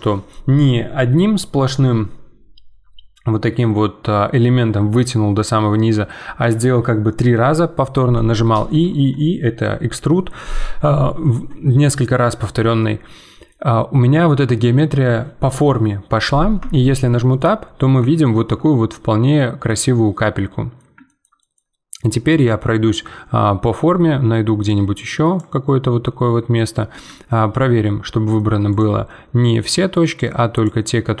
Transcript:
что не одним сплошным вот таким вот элементом вытянул до самого низа, а сделал как бы 3 раза, повторно нажимал и это экструд, несколько раз повторенный. У меня вот эта геометрия по форме пошла, и если нажму Tab, то мы видим вот такую вот вполне красивую капельку. И теперь я пройдусь по форме, найду где-нибудь еще какое-то вот такое вот место, проверим, чтобы выбрано было не все точки, а только те,